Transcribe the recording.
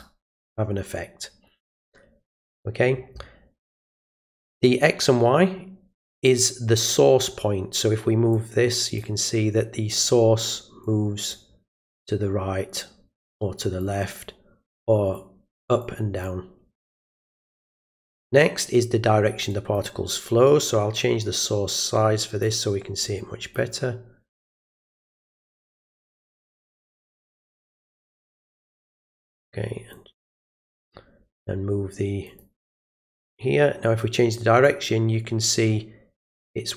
have an effect. Okay, the X and Y is the source point. So if we move this, you can see that the source moves to the right or to the left or up and down. Next is the direction the particles flow. So I'll change the source size for this so we can see it much better. Okay, and move the here. Now if we change the direction, you can see it's